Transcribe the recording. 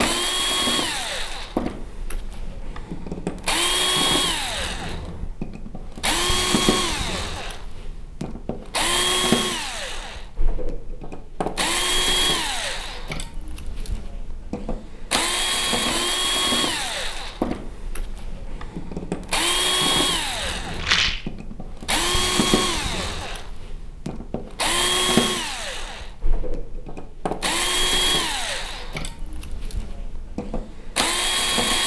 (no speech)